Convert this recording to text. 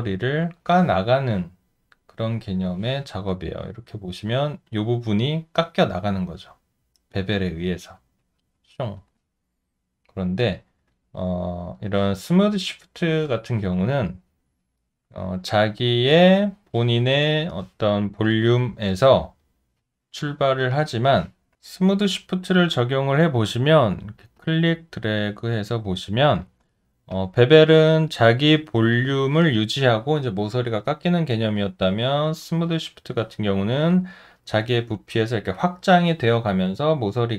배터리를 까나가는 그런 개념의 작업이에요. 이렇게 보시면 이 부분이 깎여 나가는 거죠. 베벨에 의해서. 그런데 이런 스무드 시프트 같은 경우는 자기의 본인의 어떤 볼륨에서 출발을 하지만 스무드 시프트를 적용을 해 보시면 클릭 드래그 해서 보시면 베벨은 자기 볼륨을 유지하고 이제 모서리가 깎이는 개념이었다면 스무드 시프트 같은 경우는 자기의 부피에서 이렇게 확장이 되어 가면서 모서리가